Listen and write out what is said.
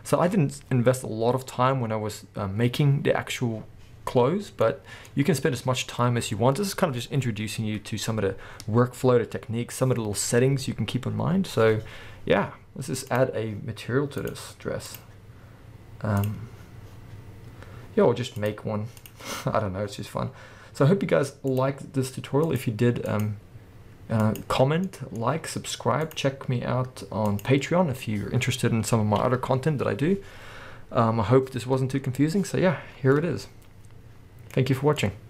So I didn't invest a lot of time when I was making the actual clothes, but you can spend as much time as you want. This is kind of just introducing you to some of the workflow, the techniques, some of the little settings you can keep in mind. So yeah, let's just add a material to this dress. Yeah, we'll just make one. I don't know, it's just fun. So I hope you guys liked this tutorial. If you did, comment, like, subscribe, check me out on Patreon if you're interested in some of my other content that I do. I hope this wasn't too confusing. So yeah, here it is. Thank you for watching.